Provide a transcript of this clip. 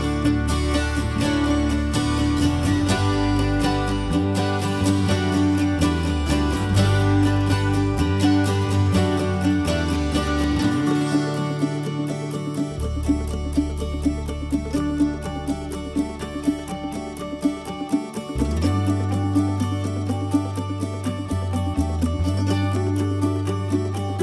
(no speech)